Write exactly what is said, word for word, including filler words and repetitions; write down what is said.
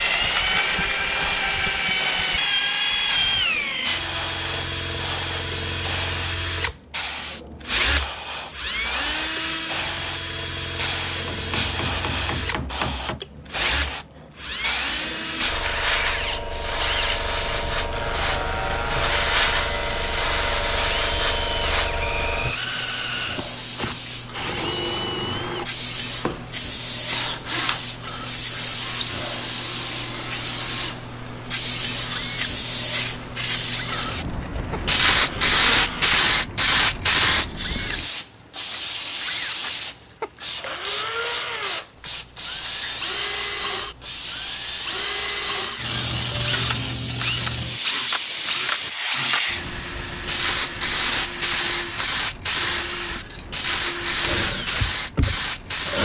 (no speech)